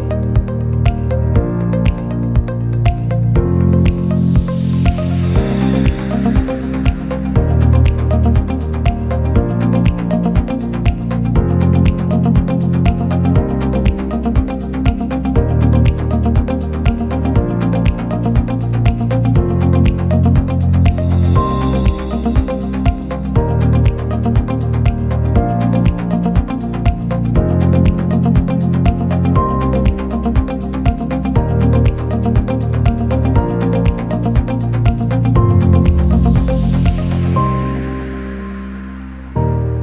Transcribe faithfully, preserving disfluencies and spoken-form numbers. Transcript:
(no speech)